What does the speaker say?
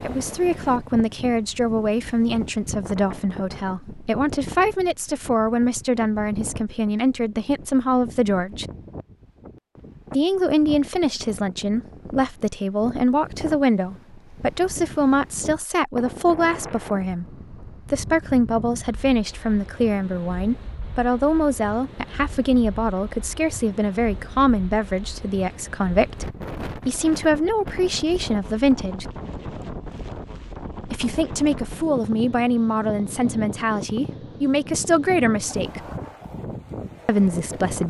It was 3 o'clock when the carriage drove away from the entrance of the Dolphin Hotel. It wanted 5 minutes to 4 when Mr. Dunbar and his companion entered the handsome hall of the George. The Anglo-Indian finished his luncheon, left the table, and walked to the window, but Joseph Wilmot still sat with a full glass before him. The sparkling bubbles had vanished from the clear amber wine, but although Moselle, at half a guinea a bottle, could scarcely have been a very common beverage to the ex-convict, he seemed to have no appreciation of the vintage. "If you think to make a fool of me by any maudlin sentimentality, you make a still greater mistake." "Heavens, this blessed